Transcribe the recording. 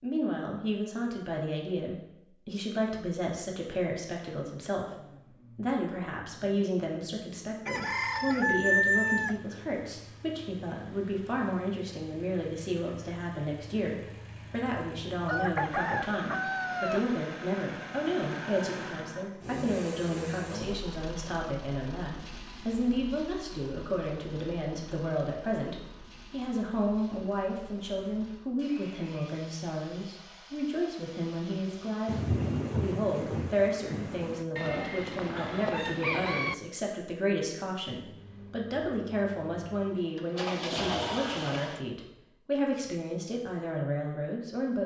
Meanwhile, he was haunted by the idea he should like to possess such a pair of spectacles himself. Then, perhaps, by using them circumspectly, one would be able to look into people's hearts, which, he thought, would be far more interesting than merely to see what was to happen next year, for that we should all know in proper time, but the other, never. "Oh no," answered the counsellor, "I can only join in conversations on this topic and on that, as indeed one must do according to the demands of the world at present. He has a home, a wife, and children, who weep with him over his sorrows, who rejoice with him when he is glad. Behold, there are certain things in the world to which one ought never to give utterance except with the greatest caution, but doubly careful must one be when we have received a fortune on our feet. We have experienced it either on railroads or in boat